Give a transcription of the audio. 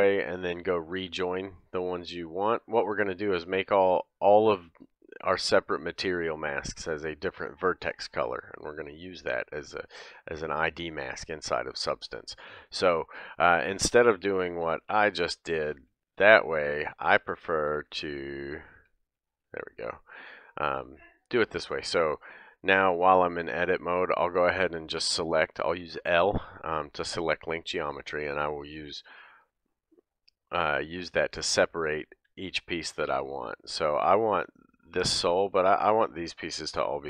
and then go rejoin the ones you want. What we're going to do is make all of our separate material masks as a different vertex color, and we're going to use that as an ID mask inside of Substance. So instead of doing what I just did that way, I prefer to, there we go, do it this way. So now while I'm in edit mode, I'll go ahead and just select, I'll use L to select link geometry, and I will use that to separate each piece that I want. So I want this sole, but I want these pieces to all be